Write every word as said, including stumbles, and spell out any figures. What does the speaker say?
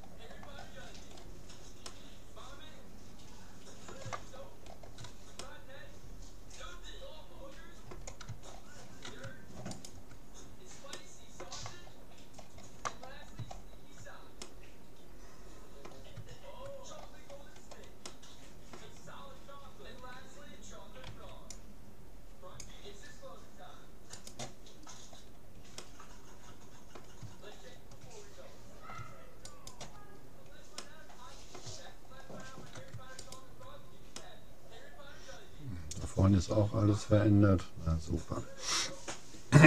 Vorhin ist auch alles verändert. Na, super.